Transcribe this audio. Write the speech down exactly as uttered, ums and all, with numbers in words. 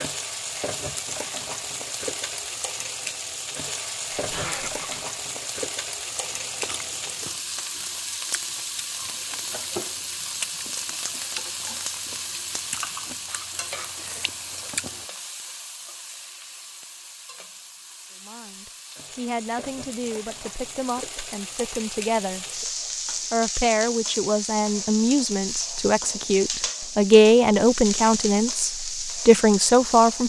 He had nothing to do but to pick them up and fit them together. A repair which it was an amusement to execute. A gay and open countenance, differing so far from